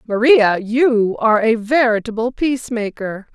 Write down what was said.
Maria, you are a veritable peacemaker.